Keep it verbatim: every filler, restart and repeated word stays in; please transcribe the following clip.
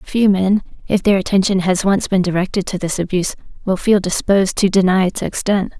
Few men, if their attention has once been directed to this abuse, will feel disposed to deny its extent.